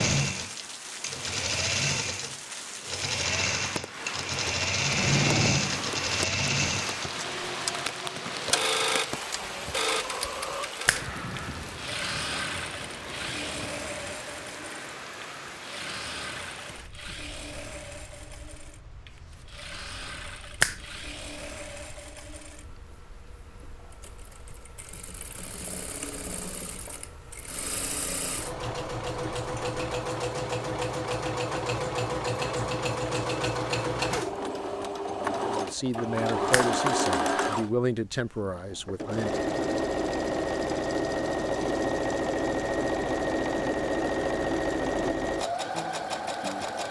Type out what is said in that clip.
See the matter quite as he said, to be willing to temporize with renting.